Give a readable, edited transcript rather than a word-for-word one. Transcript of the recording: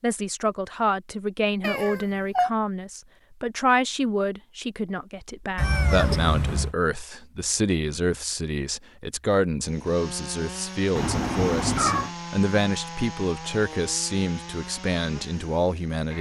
Leslie struggled hard to regain her ordinary calmness, but try as she would, she could not get it back. That mount is Earth. The city is Earth's cities. Its gardens and groves is Earth's fields and forests. And the vanished people of Turkus seemed to expand into all humanity.